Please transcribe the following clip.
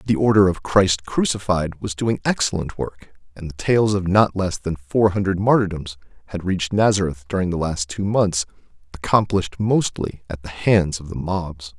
The Order of Christ Crucified was doing excellent work, and the tales of not less than 400 martyrdoms had reached Nazareth during the last 2 months, accomplished mostly at the hands of the mobs.